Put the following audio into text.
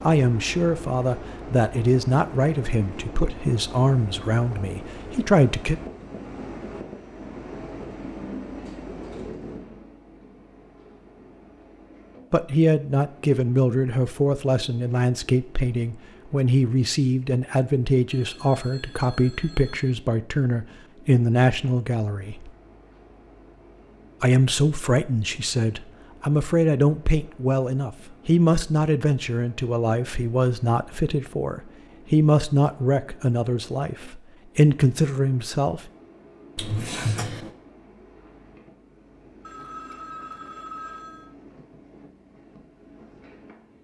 I am sure, Father, that it is not right of him to put his arms round me. He tried to kill... But he had not given Mildred her 4th lesson in landscape painting when he received an advantageous offer to copy 2 pictures by Turner in the National Gallery. "I am so frightened," she said. "I'm afraid I don't paint well enough." He must not adventure into a life he was not fitted for. He must not wreck another's life. In considering himself,